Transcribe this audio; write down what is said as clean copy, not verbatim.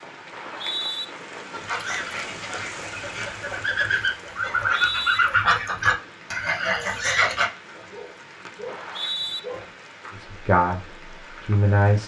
God, humanize.